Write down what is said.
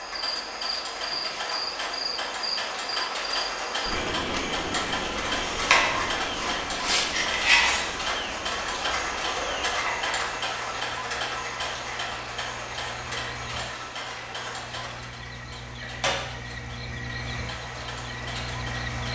(no speech)